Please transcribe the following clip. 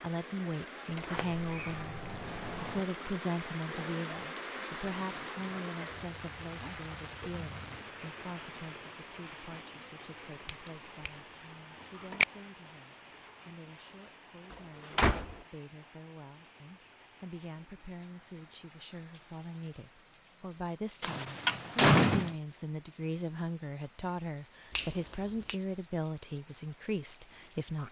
A leaden weight seemed to hang over her, a sort of presentiment of evil, but perhaps only an excess of low spirited feeling in consequence of the 2 departures which had taken place that afternoon. He then turned to her, and in a short, cold manner bade her farewell, and began preparing the food she was sure her father needed; for by this time her experience in the degrees of hunger had taught her that his present irritability was increased, if not